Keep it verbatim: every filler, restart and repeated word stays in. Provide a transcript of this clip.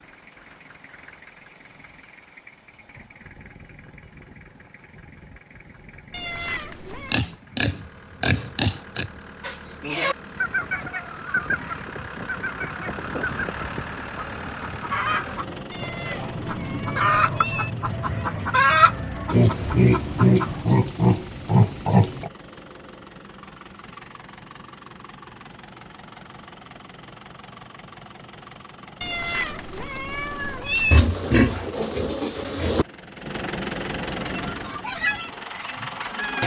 (no speech)